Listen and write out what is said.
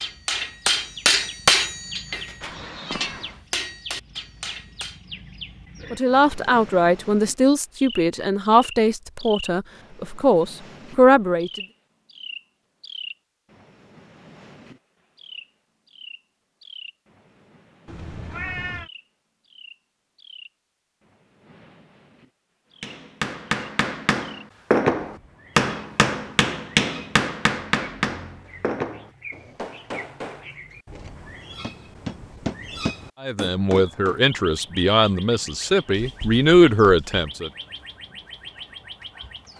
But he laughed outright when the still stupid and half-dazed porter, of course, corroborated. Them with her interest beyond the Mississippi renewed her attempts at